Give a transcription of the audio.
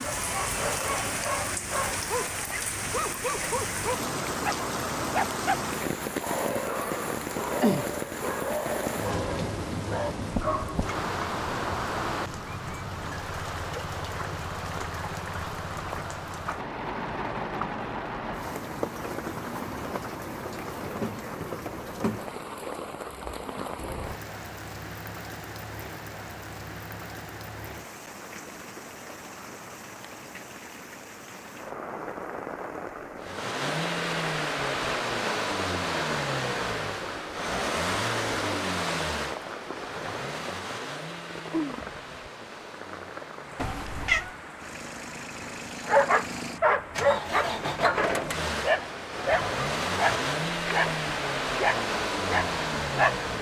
(no speech)